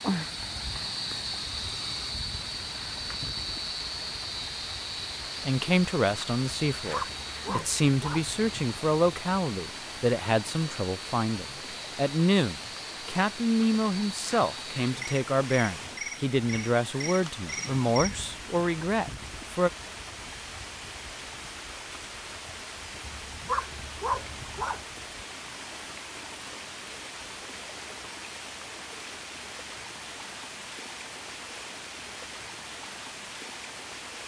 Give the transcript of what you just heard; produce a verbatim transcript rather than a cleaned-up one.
and came to rest on the seafloor. It seemed to be searching for a locality that it had some trouble finding. At noon, Captain Nemo himself came to take our bearing. He didn't address a word to me, remorse or regret, for a